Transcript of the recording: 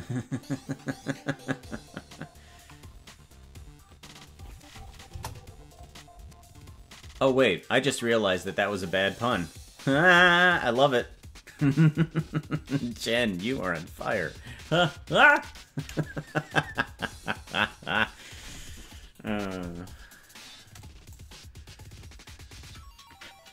Oh wait, I just realized that was a bad pun. I love it. Jen, you are on fire.